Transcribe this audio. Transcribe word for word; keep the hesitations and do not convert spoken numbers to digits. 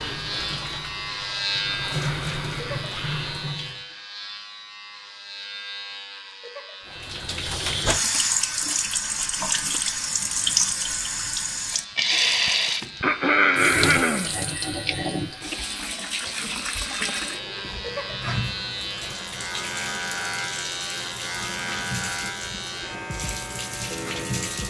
(no speech)